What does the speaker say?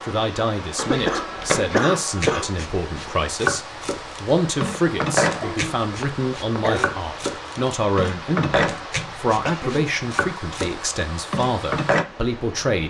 "Could I die this minute," said Nelson at an important crisis, "want of frigates will be found written on my behalf, not our own only, for our approbation frequently extends farther," portrayed